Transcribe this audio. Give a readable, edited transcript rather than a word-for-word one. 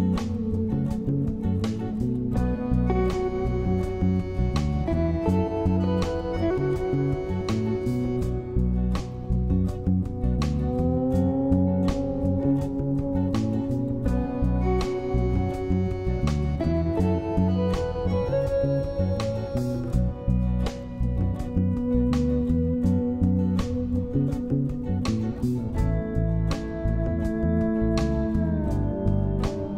(no speech)